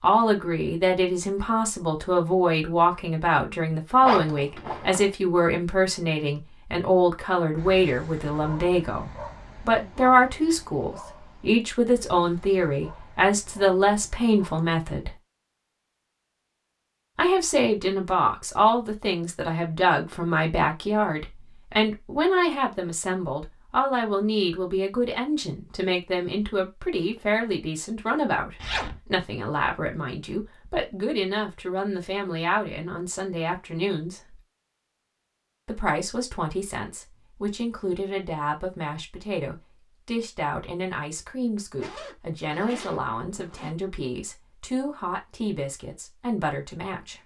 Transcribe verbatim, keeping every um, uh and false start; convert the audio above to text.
all agree that it is impossible to avoid walking about during the following week as if you were impersonating an old colored waiter with a lumbago. But there are two schools, each with its own theory as to the less painful method. I have saved in a box all the things that I have dug from my backyard, and when I have them assembled, all I will need will be a good engine to make them into a pretty, fairly decent runabout. Nothing elaborate, mind you, but good enough to run the family out in on Sunday afternoons. The price was twenty cents, which included a dab of mashed potato, dished out in an ice cream scoop, a generous allowance of tender peas, two hot tea biscuits, and butter to match.